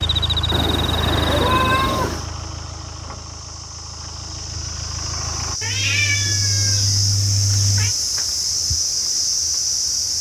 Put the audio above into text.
(no speech)